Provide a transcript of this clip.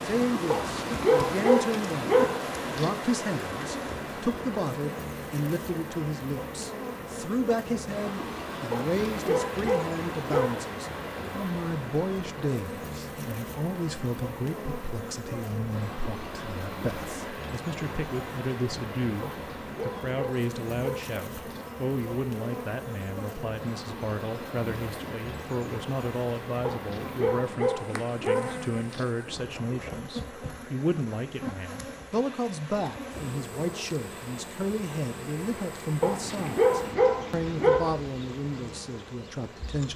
Saying this, he again turned around, dropped his hands, took the bottle, and lifted it to his lips, threw back his head, and raised his free hand to balance himself. From my boyish days, I have always felt a great perplexity on one point, Macbeth. As Mr. Pickwick uttered this adieu, the crowd raised a loud shout. "Oh, you wouldn't like that man," replied Mrs. Bardell, rather hastily, for it was not at all advisable, with reference to the lodgings, to encourage such notions. "You wouldn't like it, man." Dólokhov's back in his white shirt and his curly head were lit up from both sides, playing with the bottle on the window sill to attract attention.